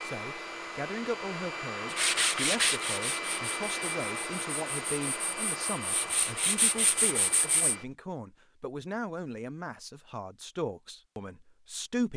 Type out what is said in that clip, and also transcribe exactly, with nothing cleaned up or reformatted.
So, gathering up all her courage, she left the forest and crossed the road into what had been, in the summer, a beautiful field of waving corn, but was now only a mass of hard stalks. Woman, stooping